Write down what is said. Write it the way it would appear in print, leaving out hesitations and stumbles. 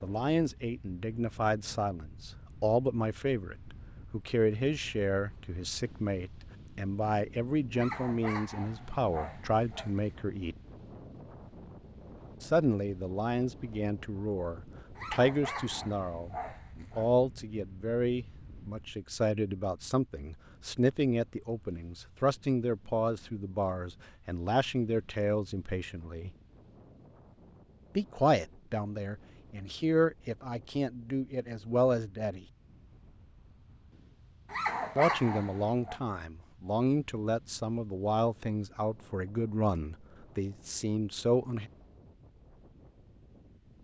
The lions ate in dignified silence, all but my favorite, who carried his share to his sick mate, and by every gentle means in his power tried to make her eat. Suddenly the lions began to roar, the tigers to snarl, and all to get very much excited about something, sniffing at the openings, thrusting their paws through the bars, and lashing their tails impatiently. "Be quiet, down there, and hear if I can't do it as well as Daddy." Watching them a long time, longing to let some of the wild things out for a good run, they seemed so unhappy.